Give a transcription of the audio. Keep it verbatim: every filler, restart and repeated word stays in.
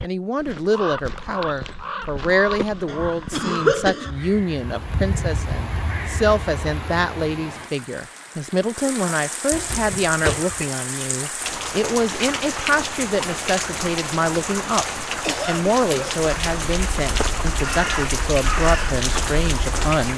and he wondered little at her power, for rarely had the world seen such union of princess and sylph as in that lady's figure. Miss Middleton, when I first had the honor of looking on you, it was in a posture that necessitated my looking up, and morally so it has been since, introductory to so abrupt and strange a pun.